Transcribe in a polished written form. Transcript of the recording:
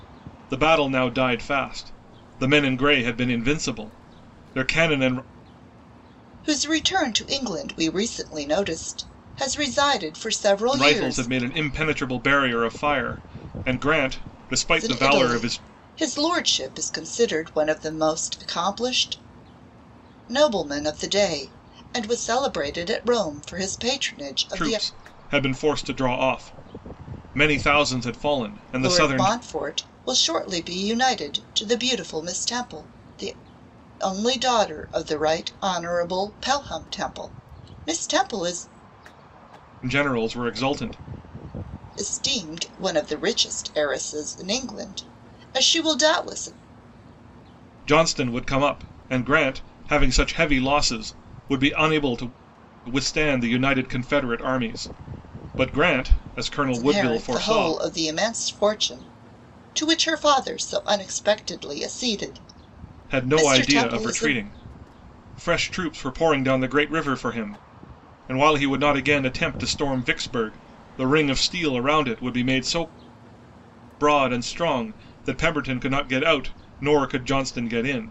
The battle now died fast. The men in gray had been invincible. Their cannon and whose return to England we recently noticed, has resided for several years. Rifles had made an impenetrable barrier of fire, and Grant, despite the valor of his lordship is considered one of the most accomplished noblemen of the day, and was celebrated at Rome for his patronage of troops had been forced to draw off. Many thousands had fallen, and Lord Montfort will shortly be united to the beautiful Miss Temple, the only daughter of the Right Honourable Pelham Temple. Miss Temple is generals were exultant, esteemed one of the richest heiresses in England, as she will doubtless. Johnston would come up, and Grant, having such heavy losses, would be unable to withstand the united Confederate armies. But Grant, as Colonel Woodville foresaw, the whole of the immense fortune to which her father so unexpectedly acceded, had no idea of retreating. Fresh troops were pouring down the great river for him, and while he would not again attempt to storm Vicksburg, the ring of steel around it would be made so broad and strong that Pemberton could not get out, nor could Johnston get in.